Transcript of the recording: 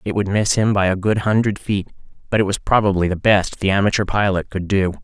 It would miss him by a good 100 feet, but it was probably the best the amateur pilot could do.